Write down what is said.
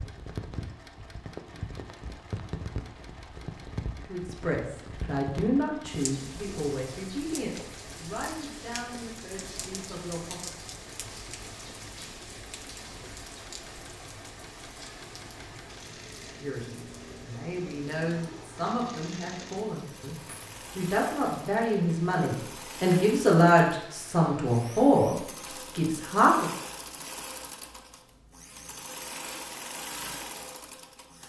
To express that I do not choose to be always a genius. Write it down in the first piece of your pocket. Purities. Nay, we know some of them have fallen. Who does not value his money and gives a large sum to a poor, gives half of it.